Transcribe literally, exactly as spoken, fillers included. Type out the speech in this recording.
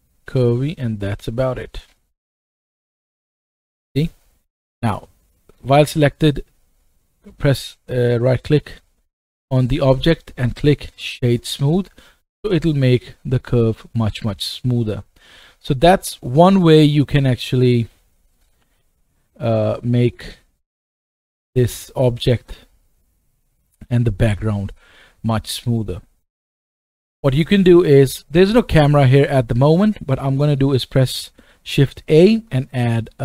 curvy, and that's about it. See? Now, while selected, press uh, right click on the object and click shade smooth, so it'll make the curve much much smoother. So that's one way you can actually uh, make this object and the background much smoother. What you can do is, there's no camera here at the moment, but I'm going to do is press Shift A and add